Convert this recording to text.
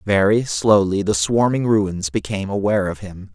Very slowly the swarming ruins became aware of him.